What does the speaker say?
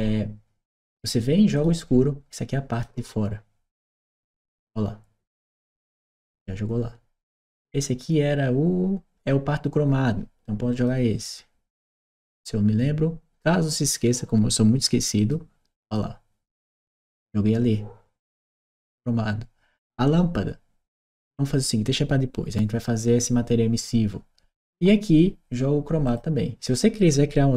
Você vem, joga o escuro. Isso aqui é a parte de fora. Olha lá. Já jogou lá. Esse aqui era o parte do cromado. Então pode jogar esse. Se eu me lembro. Caso se esqueça, como eu sou muito esquecido. Olha lá. Joguei ali. Cromado. A lâmpada. Vamos fazer o seguinte, deixa para depois. A gente vai fazer esse material emissivo. E aqui, jogo o cromado também. Se você quiser criar um